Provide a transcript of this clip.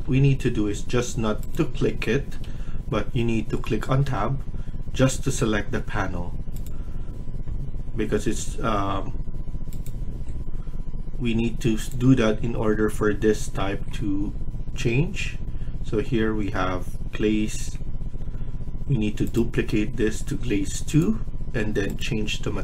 we need to do is just not to click it, but you need to click on tab just to select the panel, because it's we need to do that in order for this type to change. So here we have glaze. We need to duplicate this to glaze 2 and then change the